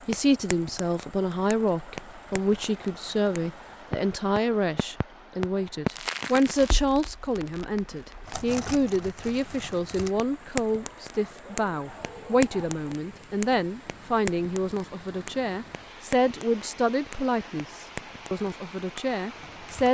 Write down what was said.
He seated himself upon a high rock, from which he could survey the entire Reche, and waited. When Sir Charles Collingham entered, he included the three officials in one cold, stiff bow, waited a moment, and then, finding he was not offered a chair, said with studied politeness,